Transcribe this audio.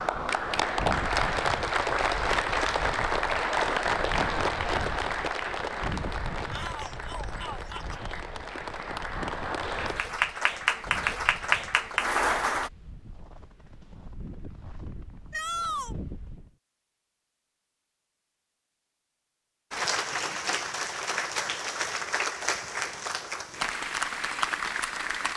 (no speech)